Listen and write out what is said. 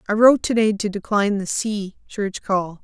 I wrote today to decline the C church call.